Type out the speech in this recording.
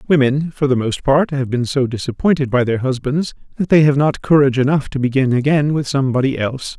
Women, for the most part, have been so disappointed by their husbands that they have not courage enough to begin again with somebody else.